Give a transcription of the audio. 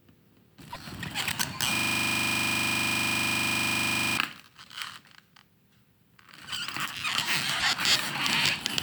(no speech)